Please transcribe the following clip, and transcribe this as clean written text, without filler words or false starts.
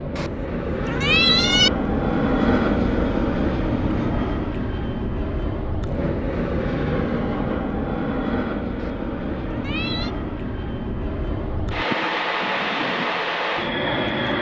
(no speech)